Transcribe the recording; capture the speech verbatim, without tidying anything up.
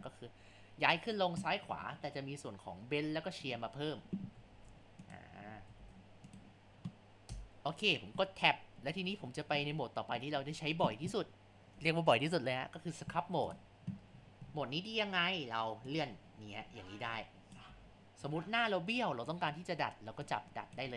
ก็คือย้ายขึ้นลงซ้ายขวาแต่จะมีส่วนของเบนแล้วก็เชียร์มาเพิ่มอ่าโอเคผมกดแท็บและทีนี้ผมจะไปในโหมดต่อไปที่เราได้ใช้บ่อยที่สุดเรียกว่าบ่อยที่สุดเลยฮะก็คือสครับโหมดโหมดนี้ดียังไงเราเลื่อนนี่ฮะอย่างนี้ได้สมมุติหน้าเราเบี้ยวเราต้องการที่จะดัดเราก็จับดัดได้เลย